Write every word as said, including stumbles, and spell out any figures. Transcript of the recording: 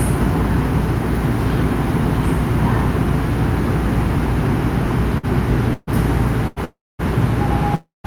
(no speech)